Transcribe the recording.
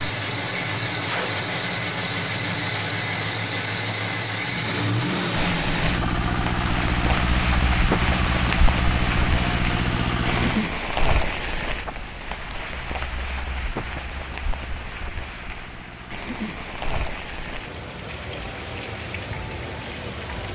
(no speech)